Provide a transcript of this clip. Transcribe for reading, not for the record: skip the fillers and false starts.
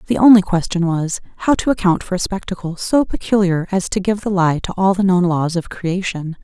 The only question was how to account for a spectacle so peculiar as to give the lie to all the known laws of creation.